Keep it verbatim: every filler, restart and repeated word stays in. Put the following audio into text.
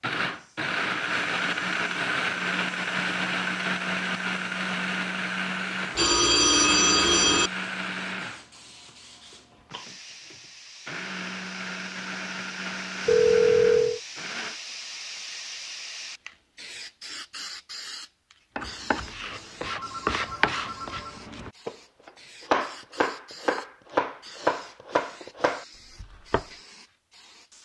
(no speech)